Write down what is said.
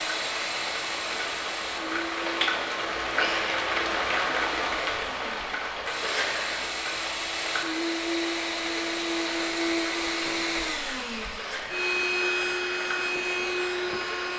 (no speech)